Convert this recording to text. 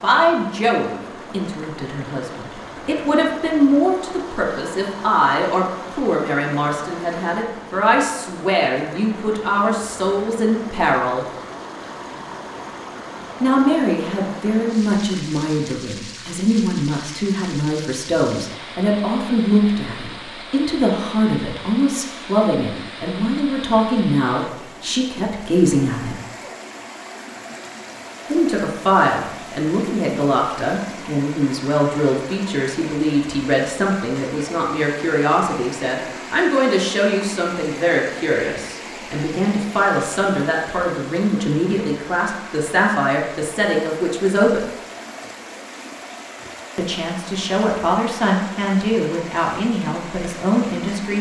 "By Jove," interrupted her husband, "it would have been more to the purpose if I or poor Mary Marston had had it, for I swear you put our souls in peril." Now Mary had very much admired the ring, as anyone must who had an eye for stones, and had often looked at it, into the heart of it, almost loving it, and while they were talking now, she kept gazing at it. Then he took a file, and looking at Galofta, in whose well-drilled features he believed he read something that was not mere curiosity, said, "I'm going to show you something very curious," and began to file asunder that part of the ring which immediately clasped the sapphire, the setting of which was open. The chance to show what father-son can do without any help but his own industry